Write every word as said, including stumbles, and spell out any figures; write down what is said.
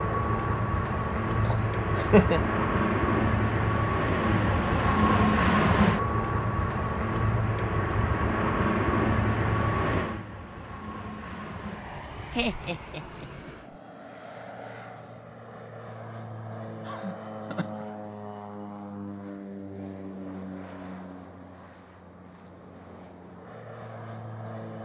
(no speech)